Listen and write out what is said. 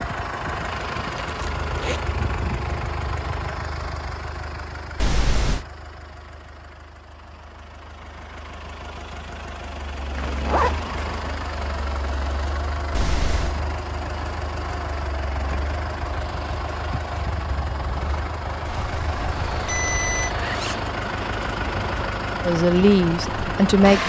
As a least, and to make